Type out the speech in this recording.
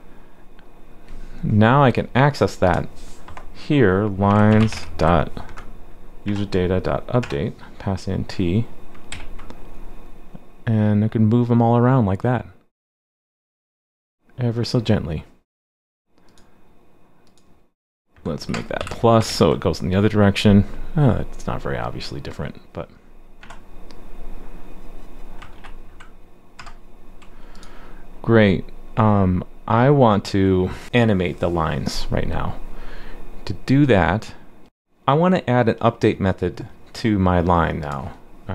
Now I can access that here, lines.userdata.update, pass in t, and I can move them all around like that, ever so gently. Let's make that plus so it goes in the other direction. It's not very obviously different, but great. I want to animate the lines right now. To do that, I want to add an update method to my line now.